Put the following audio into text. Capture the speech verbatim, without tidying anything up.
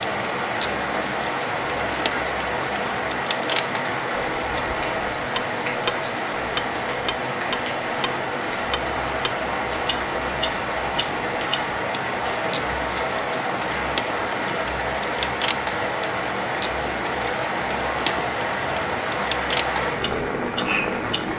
(no speech)